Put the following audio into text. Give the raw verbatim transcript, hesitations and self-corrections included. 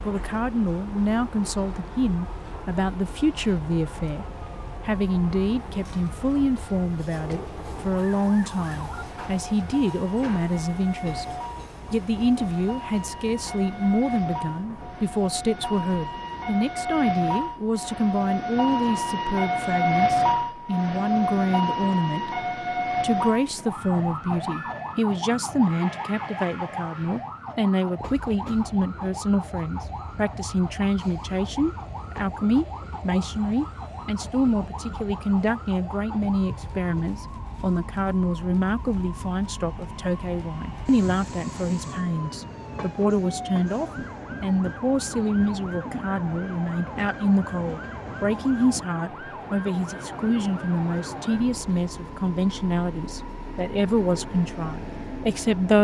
For the Cardinal now consulted him about the future of the affair, having indeed kept him fully informed about it for a long time, as he did of all matters of interest. Yet the interview had scarcely more than begun before steps were heard. The next idea was to combine all these superb fragments in one grand ornament to grace the form of beauty. He was just the man to captivate the Cardinal, and they were quickly intimate personal friends, practicing transmutation, alchemy, masonry, and still more particularly conducting a great many experiments on the Cardinal's remarkably fine stock of Tokay wine. He laughed at for his pains. The porter was turned off, and the poor silly miserable Cardinal remained out in the cold, breaking his heart over his exclusion from the most tedious mess of conventionalities that ever was contrived, except those